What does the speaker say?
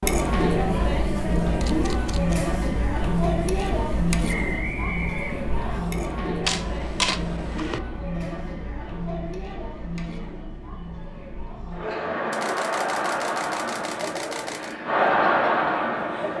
(no speech)